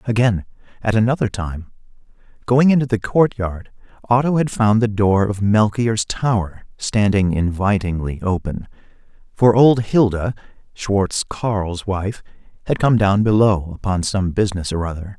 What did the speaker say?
Again, at another time, going into the courtyard, Otto had found the door of Melchior's tower standing invitingly open, for old Hilda, Schwartz Karl's wife, had come down below upon some business or other.